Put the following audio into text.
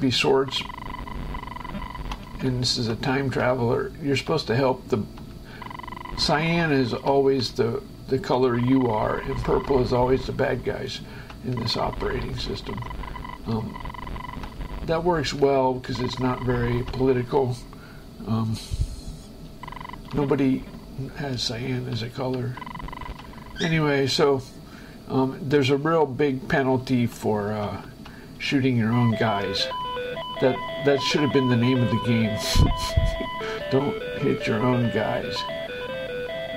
be swords. And this is a time traveler. You're supposed to help the... Cyan is always the color you are, and purple is always the bad guys in this operating system. That works well because it's not very political. Nobody has cyan as a color. Anyway, so there's a real big penalty for shooting your own guys. That should have been the name of the game. Don't hit your own guys.